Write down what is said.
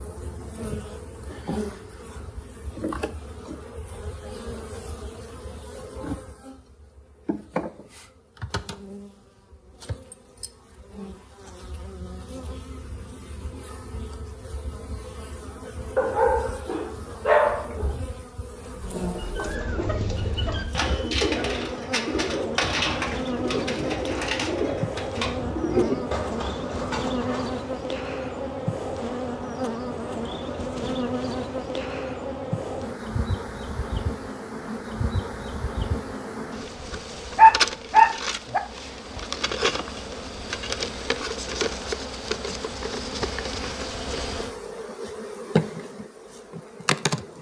(no speech)